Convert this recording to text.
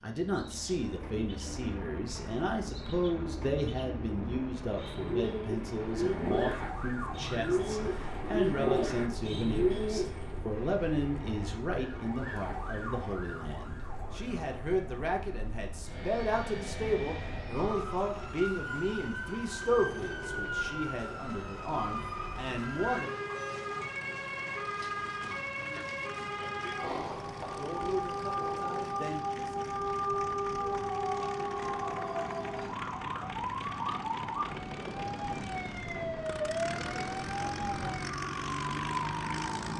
I did not see the famous seers, and I suppose they had been used up for lead pencils and moth-proof chests and relics and souvenirs, for Lebanon is right in the heart of the Holy Land. She had heard the racket and had sped out to the stable, her only thought being of me and 3 stove lids, which she had under her arm, and one